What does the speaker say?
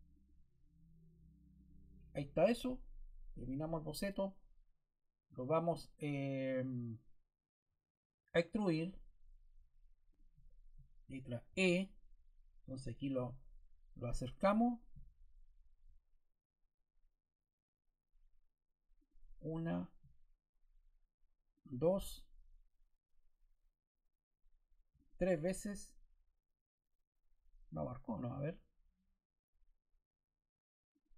Ahí está eso. Terminamos el boceto. Lo vamos a extruir. Letra E. Entonces aquí lo acercamos. Una, dos, tres veces. No marcó, no, a ver.